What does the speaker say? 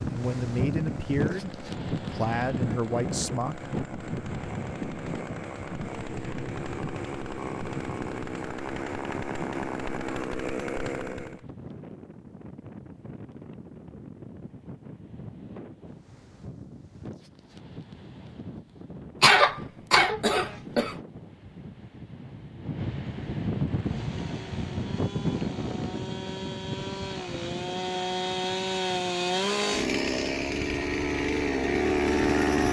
And when the maiden appeared, clad in her white smock,